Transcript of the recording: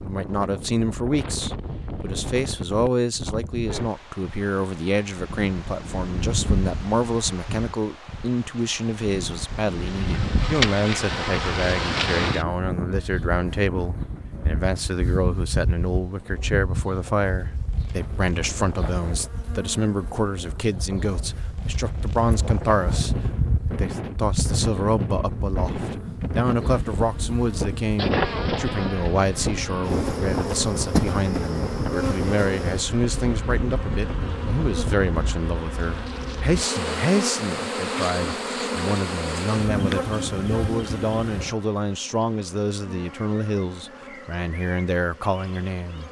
I might not have seen him for weeks, but his face was always as likely as not to appear over the edge of a crane platform just when that marvelous mechanical intuition of his was badly needed. The young man set the paper bag he carried down on the littered round table and advanced to the girl who sat in an old wicker chair before the fire. They brandished frontal bones, the dismembered quarters of kids and goats. They struck the bronze cantharis. They tossed the silver obba up aloft. Down a cleft of rocks and woods they came, trooping to a wide seashore with the red of the sunset behind them. Never to be married as soon as things brightened up a bit, and he was very much in love with her. "Hasten, hasten!" they cried, and one of them, a young man with a torso noble as the dawn and shoulder lines strong as those of the eternal hills, ran here and there calling her name.